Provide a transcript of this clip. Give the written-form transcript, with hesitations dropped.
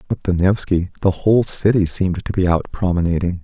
With the Nevsky, the whole city seemed to be out promenading.